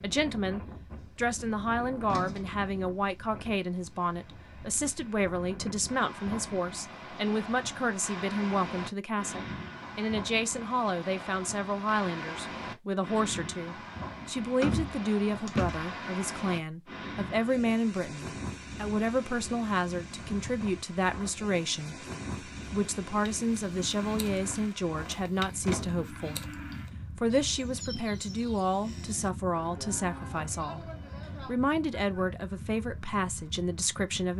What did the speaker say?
A gentleman, dressed in the Highland garb and having a white cockade in his bonnet, assisted Waverley to dismount from his horse, and with much courtesy bid him welcome to the castle. In an adjacent hollow they found several Highlanders, with a horse or two. She believed it the duty of her brother, of his clan, of every man in Britain, at whatever personal hazard, to contribute to that restoration which the partisans of the Chevalier St. George had not ceased to hope for. For this she was prepared to do all, to suffer all, to sacrifice all. Reminded Edward of a favorite passage in the description of